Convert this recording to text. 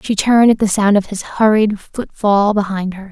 She turned at the sound of his hurried footfall behind her.